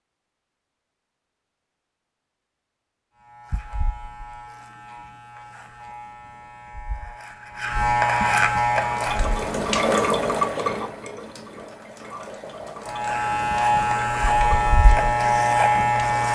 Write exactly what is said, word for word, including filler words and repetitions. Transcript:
(no speech)